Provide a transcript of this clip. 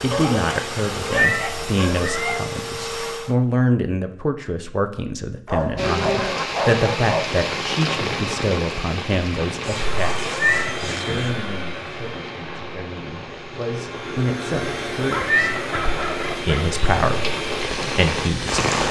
It did not occur to him, being no psychologist, nor learned in the tortuous workings of the feminine mind, that the fact that she should bestow upon him those epithets was in itself hers, in his power, and he deserved.